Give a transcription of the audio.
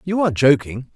You are joking.